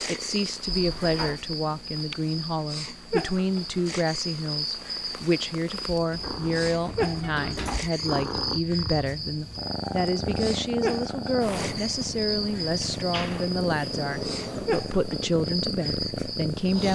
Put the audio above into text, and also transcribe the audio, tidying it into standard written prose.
It ceased to be a pleasure to walk in the green hollow between the two grassy hills, which heretofore Muriel and I had liked even better than the fall. That is because she is a little girl, necessarily less strong than the lads are, but put the children to bed, then came down